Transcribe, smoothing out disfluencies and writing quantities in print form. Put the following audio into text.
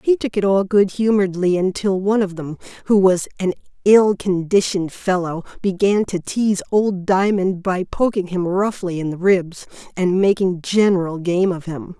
He took it all good-humoredly until one of them, who was an ill-conditioned fellow, began to tease old Diamond by poking him roughly in the ribs and making general game of him.